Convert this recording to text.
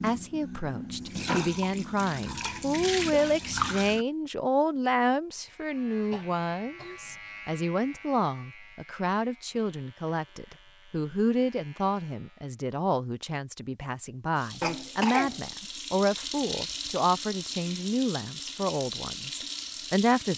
As he approached, he began crying, "Who will exchange old lamps for new ones?" As he went along, a crowd of children collected, who hooted and thought him, as did all who chanced to be passing by, a madman or a fool to offer to change new lamps for old ones. And after